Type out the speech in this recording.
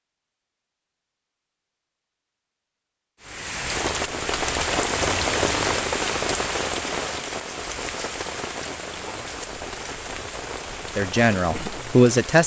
Their general, who was attested